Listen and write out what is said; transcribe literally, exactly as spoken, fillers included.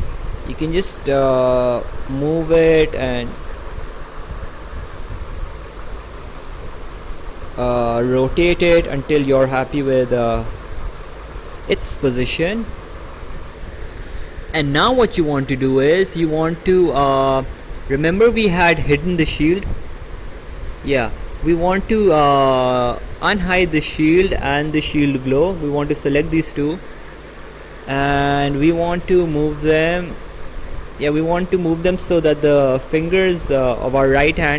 you can just uh, move it and uh, rotate it until you're happy with uh, its position. And now what you want to do is you want to uh, remember we had hidden the shield. Yeah, we want to uh, unhide the shield and the shield glow. We want to select these two and we want to move them. Yeah, we want to move them so that the fingers uh, of our right hand